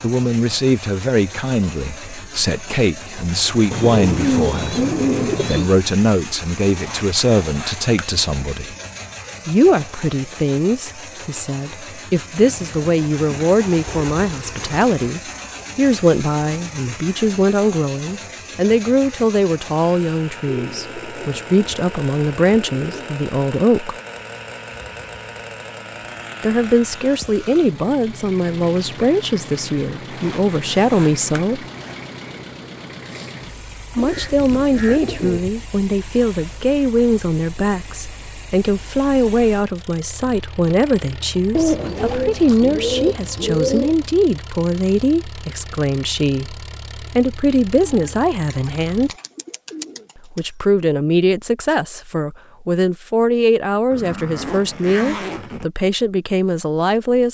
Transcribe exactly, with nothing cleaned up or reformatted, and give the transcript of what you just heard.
The woman received her very kindly, set cake and sweet wine before her, then wrote a note and gave it to a servant to take to somebody. "You are pretty things," he said. "If this is the way you reward me for my hospitality." Years went by, and the beeches went on growing, and they grew till they were tall young trees, which reached up among the branches of the old oak. "There have been scarcely any buds on my lowest branches this year, you overshadow me so. Much they'll mind me, truly, when they feel the gay wings on their backs, and can fly away out of my sight whenever they choose. A pretty nurse she has chosen indeed, poor lady," exclaimed she, "and a pretty business I have in hand." Which proved an immediate success, for within forty-eight hours after his first meal, the patient became as lively as